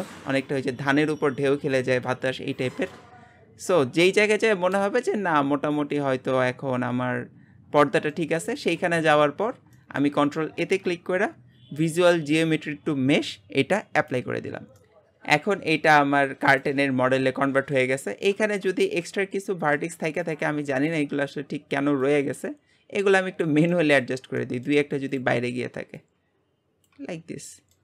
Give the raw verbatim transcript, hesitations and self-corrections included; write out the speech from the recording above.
অনেকটা হয়েছে ধানের উপর ঢেউ খেলে যায় বাতাস এই টাইপের। সো যেই জায়গায় যায় মনে হবে যে না মোটামুটি হয়তো এখন আমার পর্দাটা ঠিক আছে, সেইখানে যাওয়ার পর আমি কন্ট্রোল এতে ক্লিক করে ভিজুয়াল জিওমেট্রি টু মেশ এটা অ্যাপ্লাই করে দিলাম। এখন এটা আমার কার্টেনের মডেলে কনভার্ট হয়ে গেছে। এইখানে যদি এক্সট্রা কিছু ভার্টিক্স থাকে থাকে আমি জানি না এগুলো আসলে ঠিক কেন রয়ে গেছে, এগুলো আমি একটু ম্যানুয়ালি অ্যাডজাস্ট করে দিই, দুই একটা যদি বাইরে গিয়ে থাকে লাইক দিস।